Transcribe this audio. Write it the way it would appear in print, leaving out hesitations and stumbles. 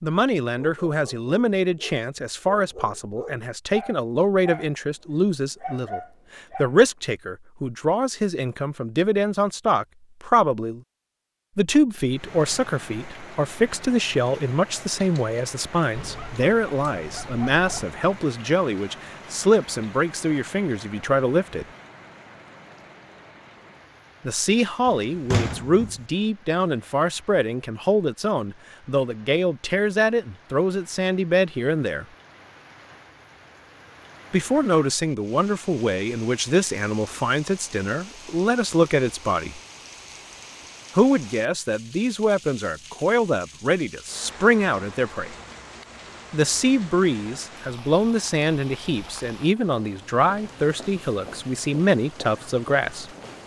The moneylender who has eliminated chance as far as possible and has taken a low rate of interest loses little. The risk-taker who draws his income from dividends on stock probably. The tube feet or sucker feet are fixed to the shell in much the same way as the spines. There it lies, a mass of helpless jelly which slips and breaks through your fingers if you try to lift it. The sea holly, with its roots deep down and far spreading, can hold its own, though the gale tears at it and throws its sandy bed here and there. Before noticing the wonderful way in which this animal finds its dinner, let us look at its body. Who would guess that these weapons are coiled up, ready to spring out at their prey? The sea breeze has blown the sand into heaps, and even on these dry, thirsty hillocks we see many tufts of grass.